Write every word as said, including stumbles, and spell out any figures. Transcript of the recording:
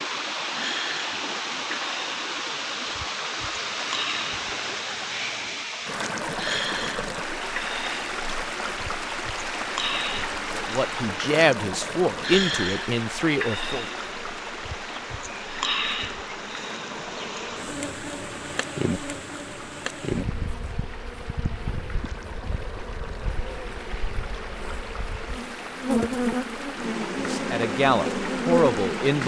What he jabbed his fork into it in three or four. At a gallop, horrible in